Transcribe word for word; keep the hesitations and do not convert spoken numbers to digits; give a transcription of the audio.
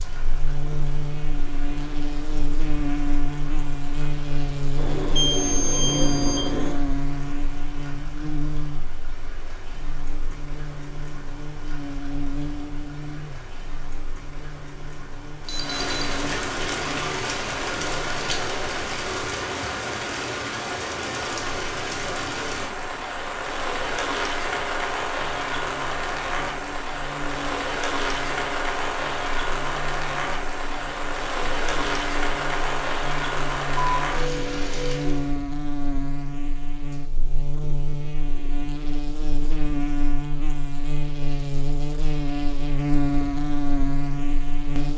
(no speech)